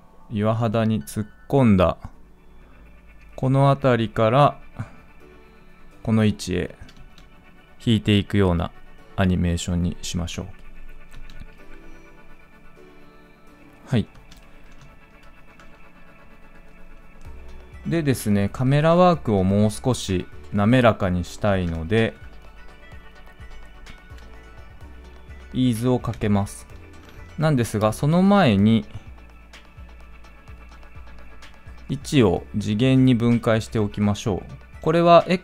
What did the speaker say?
岩肌に突っ込んだこの辺りからこの位置へ引いていくようなアニメーションにしましょう。はい。でですね、カメラワークをもう少し滑らかにしたいので、イーズをかけます。なんですが、その前に位置を次元に分解しておきましょう。これは